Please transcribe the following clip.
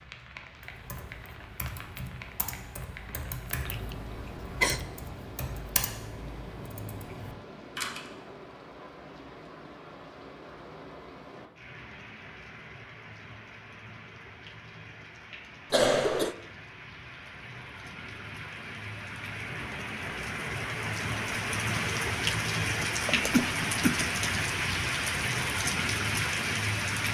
(no speech)